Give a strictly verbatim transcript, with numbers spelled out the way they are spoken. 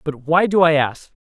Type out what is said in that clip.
But why do I ask?